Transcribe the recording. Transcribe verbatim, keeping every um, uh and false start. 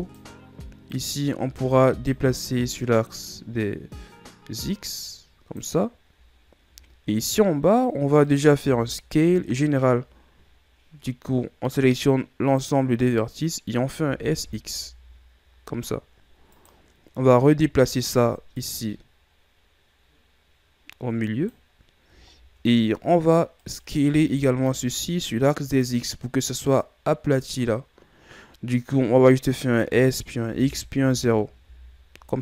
Ici, on pourra déplacer sur l'axe des X, comme ça. Et ici en bas, on va déjà faire un scale général. Du coup, on sélectionne l'ensemble des vertices et on fait un S X. Comme ça. On va redéplacer ça ici au milieu. Et on va scaler également ceci sur l'axe des X pour que ce soit aplati là. Du coup, on va juste faire un S, puis un X, puis un zéro.